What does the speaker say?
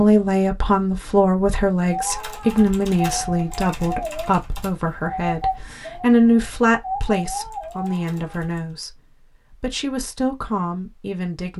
Molly lay upon the floor with her legs ignominiously doubled up over her head and a new flat place on the end of her nose. But she was still calm, even dignified.